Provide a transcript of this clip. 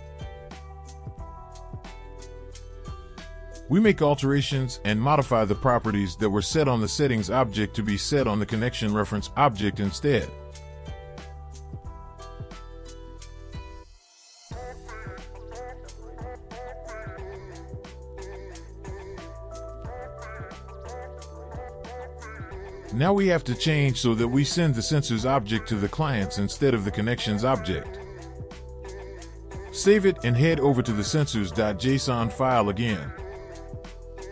We make alterations and modify the properties that were set on the settings object to be set on the connection reference object instead. Now we have to change so that we send the sensors object to the clients instead of the connections object. Save it and head over to the sensors.json file again.